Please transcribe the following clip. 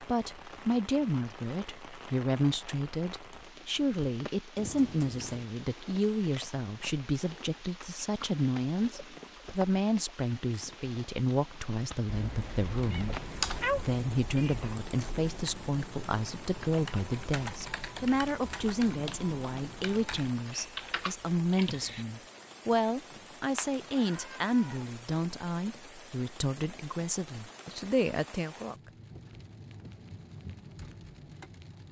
"But, my dear Margaret," he remonstrated, "surely it isn't necessary that you yourself should be subjected to such annoyance." The man sprang to his feet and walked twice the length of the room. Then he turned about and faced the scornful eyes of the girl by the desk. "The matter of choosing beds in the wide, airy chambers is a momentous one." "Well, I say 'ain't' and 'bully,' don't I?" he retorted aggressively. "Today at 10 o'clock."